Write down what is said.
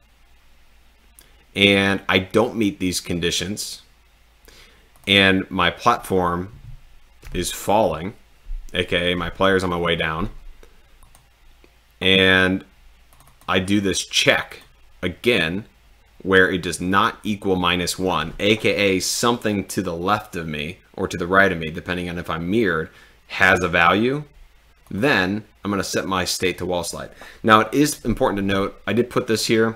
and I don't meet these conditions, and my platform is falling, aka my player's on my way down, and I do this check again where it does not equal -1, aka something to the left of me or to the right of me, depending on if I'm mirrored, has a value, then I'm going to set my state to wall slide. Now, it is important to note, I did put this here,